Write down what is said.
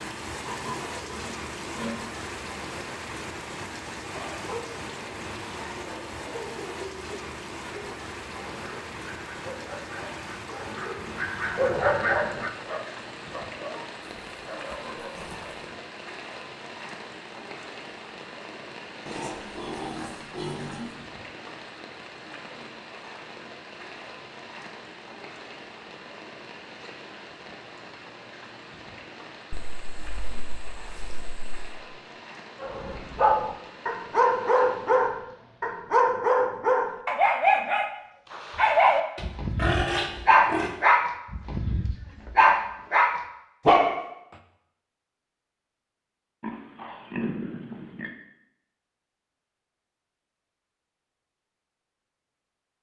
(no speech)